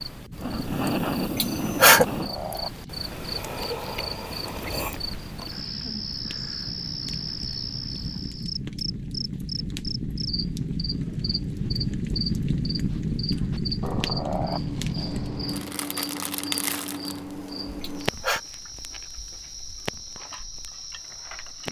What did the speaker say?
(no speech)